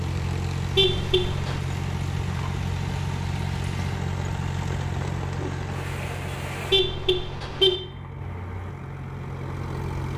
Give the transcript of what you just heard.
(no speech)